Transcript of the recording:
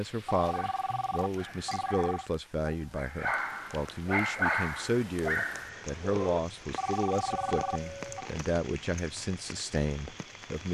as her father, nor was Mrs. Villars less valued by her, while to me she became so dear that her loss was little less afflicting than that which I have since sustained of